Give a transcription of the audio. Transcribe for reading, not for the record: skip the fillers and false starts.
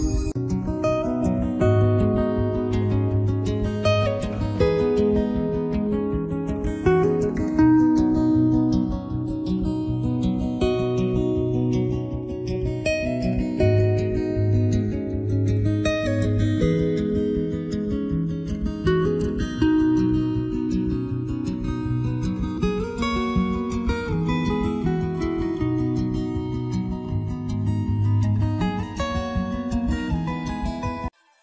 (no speech)